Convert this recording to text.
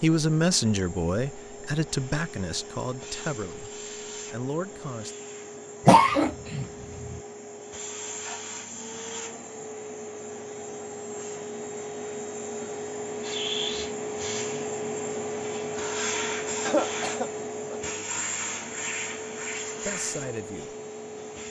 He was a messenger boy at a tobacconist called Taberley, and Lord Constantine. Best side of you.